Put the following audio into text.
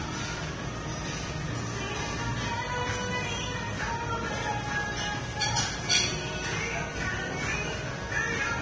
(no speech)